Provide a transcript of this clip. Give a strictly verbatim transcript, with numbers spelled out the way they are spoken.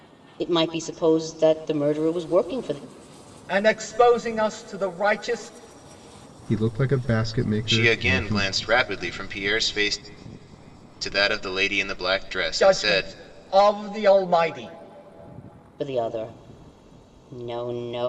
It might be supposed that the murderer was working for them. And exposing us to the righteous. He looked like a basket maker. She again glanced rapidly from Pierre's face to that of the lady in the black dress Judgment and said, of the Almighty. For the other. No, no.